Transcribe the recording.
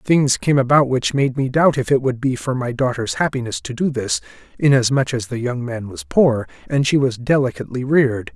Things came about which made me doubt if it would be for my daughter's happiness to do this, inasmuch as the young man was poor, and she was delicately reared.